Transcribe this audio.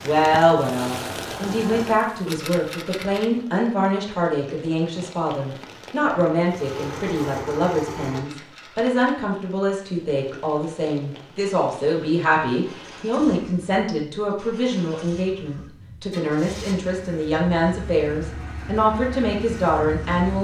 Well, well. And he went back to his work with the plain, unvarnished heartache of the anxious father, not romantic and pretty like the lover's pens, but as uncomfortable as toothache all the same. This also, be happy, he only consented to a provisional engagement, took an earnest interest in the young man's affairs, and offered to make his daughter an annual